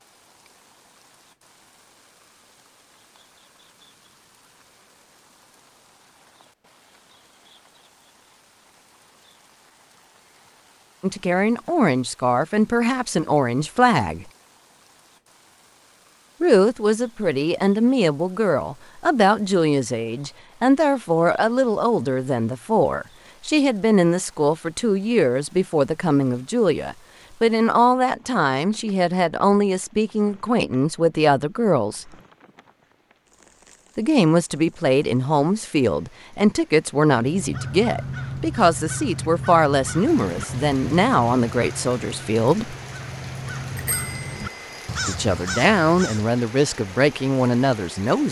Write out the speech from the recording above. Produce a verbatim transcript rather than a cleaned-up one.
To carry an orange scarf and perhaps an orange flag. Ruth was a pretty and amiable girl, about Julia's age, and therefore a little older than the four. She had been in the school for two years before the coming of Julia, but in all that time she had had only a speaking acquaintance with the other girls. The game was to be played in Holmes Field, and tickets were not easy to get, because the seats were far less numerous than now on the great soldiers' field. Each other down and run the risk of breaking one another's noses.